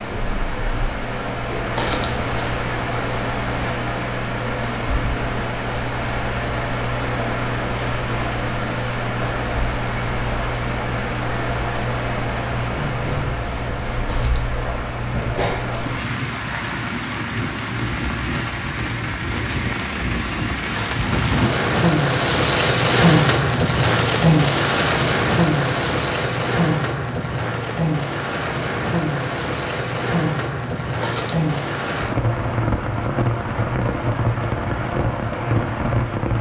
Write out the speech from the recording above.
(no speech)